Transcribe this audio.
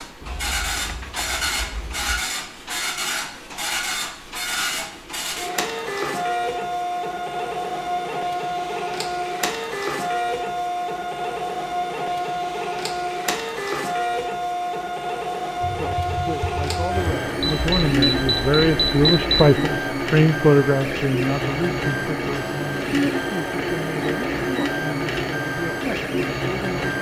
With various ghoulish trifles, framed photographs showing out the routine